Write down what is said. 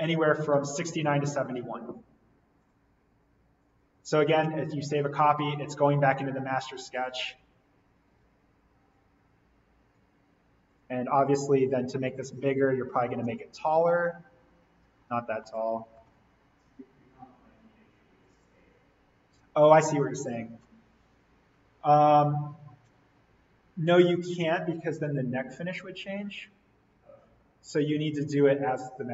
anywhere from 69 to 71. So again, if you save a copy, it's going back into the master sketch. And obviously then to make this bigger, you're probably going to make it taller. Not that tall. Oh, I see what you're saying. No, you can't, because then the neck finish would change. So you need to do it as the